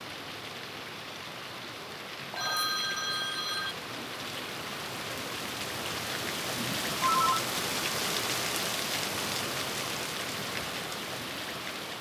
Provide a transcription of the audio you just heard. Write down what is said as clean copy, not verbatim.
(no speech)